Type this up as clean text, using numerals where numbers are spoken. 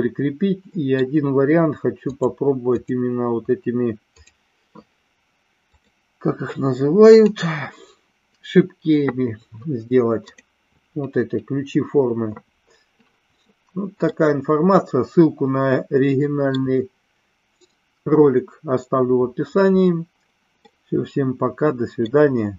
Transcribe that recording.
прикрепить. И один вариант хочу попробовать именно вот этими, как их называют, шипками сделать. Вот это ключи формы. Вот такая информация. Ссылку на оригинальный ролик оставлю в описании. Все, всем пока, до свидания.